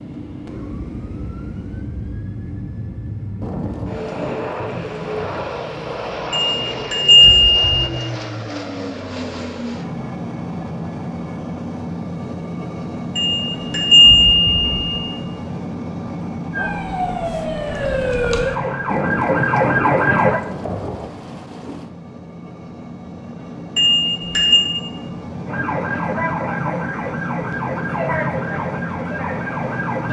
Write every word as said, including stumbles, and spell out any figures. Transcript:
(no speech)